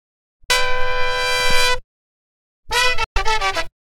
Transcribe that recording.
(no speech)